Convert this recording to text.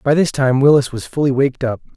By this time, Willis was fully waked up,